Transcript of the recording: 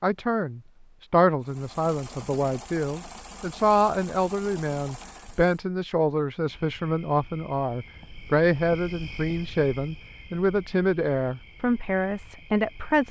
I turned, startled in the silence of the wide field, and saw an elderly man, bent in the shoulders as fishermen often are, gray headed and clean shaven, and with a timid air. "From Paris, and at present